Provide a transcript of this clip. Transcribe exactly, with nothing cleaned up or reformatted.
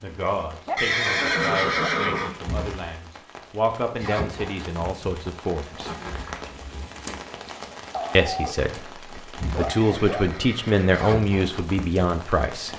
The gods, taking the tribes from other lands, walk up and down cities in all sorts of forms. Yes, he said, the tools which would teach men their own use would be beyond price.